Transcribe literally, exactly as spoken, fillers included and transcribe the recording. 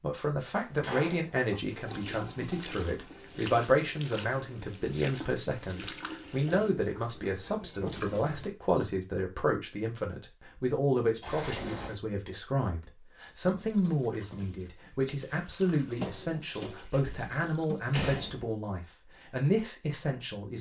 but from the fact that radiant energy can be transmitted through it with vibrations amounting to billions per second, we know that it must be a substance with elastic qualities that approach the infinite, with all of its properties as we have described. Something more is needed, which is absolutely essential both to animal and vegetable life, and this essential is